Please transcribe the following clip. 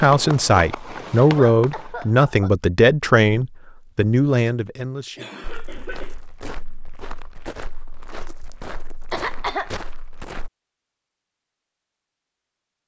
house in sight, no road, nothing but the dead train, the new land of endless sheep.